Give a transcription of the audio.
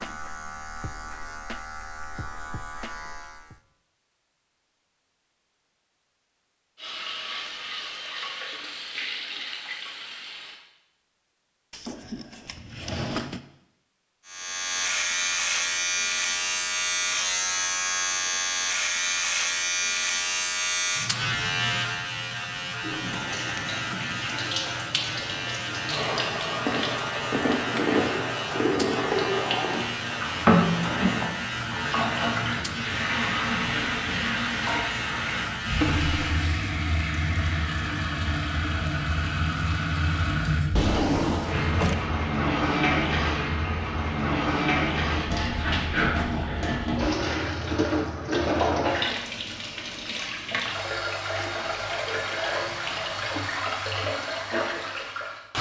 (no speech)